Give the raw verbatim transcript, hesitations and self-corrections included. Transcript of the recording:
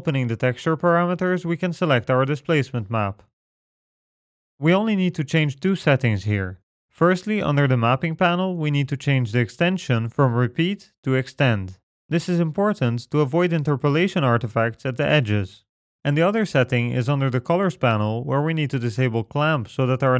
Opening the texture parameters, we can select our displacement map. We only need to change two settings here. Firstly, under the mapping panel, we need to change the extension from repeat to extend. This is important to avoid interpolation artifacts at the edges. And the other setting is under the colors panel, where we need to disable clamp so that our